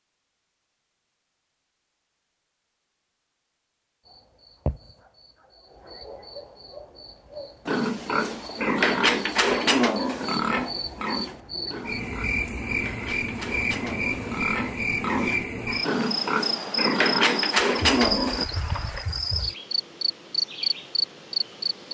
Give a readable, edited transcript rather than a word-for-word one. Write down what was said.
(no speech)